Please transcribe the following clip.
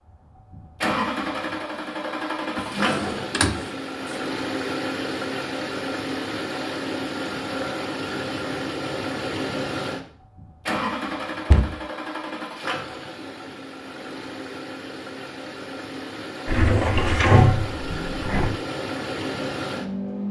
(no speech)